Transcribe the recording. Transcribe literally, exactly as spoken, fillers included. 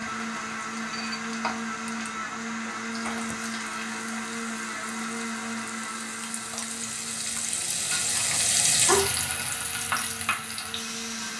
(no speech)